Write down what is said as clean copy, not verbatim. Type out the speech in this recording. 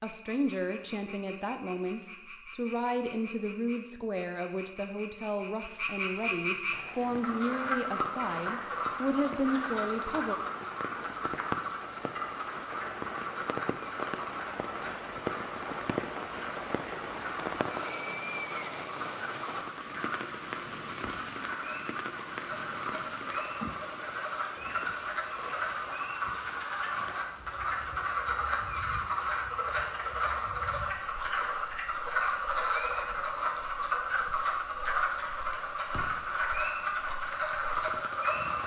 a stranger chancing at that moment to ride into the rude square of which the Hotel Rough and Ready formed merely a side, would have been sorely puzzled.